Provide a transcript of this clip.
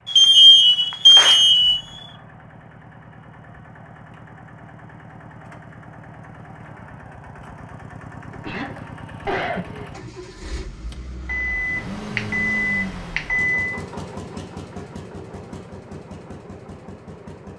(no speech)